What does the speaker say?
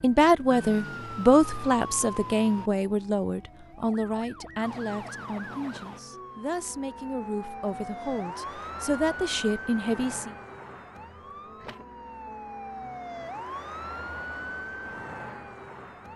In bad weather, both flaps of the gangway were lowered on the right and left on hinges, thus making a roof over the holds, so that the ship in heavy sea